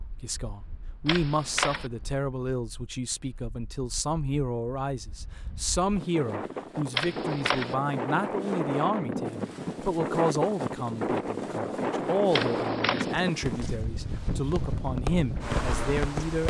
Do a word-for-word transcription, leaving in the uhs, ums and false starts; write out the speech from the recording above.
Giscon, we must suffer the terrible ills which you speak of until some hero arises, some hero whose victories will bind not only the army to him, but will cause all the common people of Carthage, all their allies and tributaries, to look upon him as their leader